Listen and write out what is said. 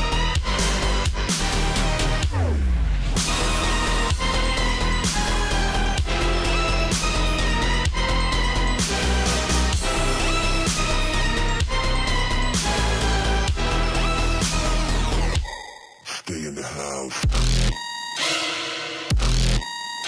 Stay in the house.